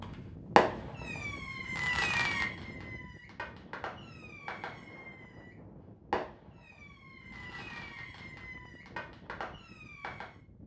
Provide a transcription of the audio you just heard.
(no speech)